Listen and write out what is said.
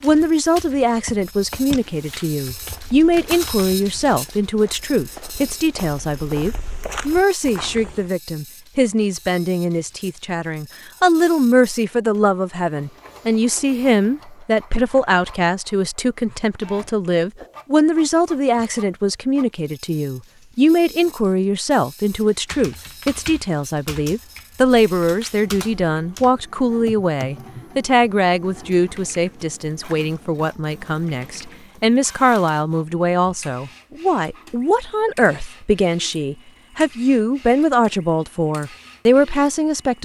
When the result of the accident was communicated to you, you made inquiry yourself into its truth, its details, I believe. "Mercy!" shrieked the victim, his knees bending and his teeth chattering. "A little mercy for the love of heaven!" And you see him, that pitiful outcast who is too contemptible to live. When the result of the accident was communicated to you, you made inquiry yourself into its truth, its details, I believe. The laborers, their duty done, walked coolly away. The tag rag withdrew to a safe distance, waiting for what might come next, and Miss Carlyle moved away also. "Why, what on earth," began she, "have you been with Archibald for?" They were passing a spectacle